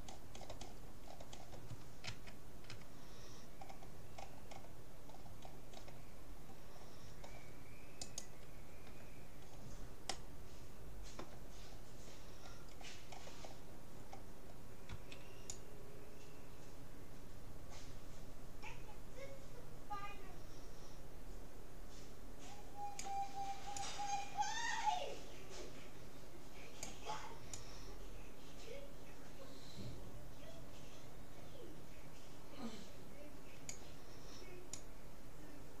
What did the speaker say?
(no speech)